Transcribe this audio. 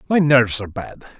My nerves are bad.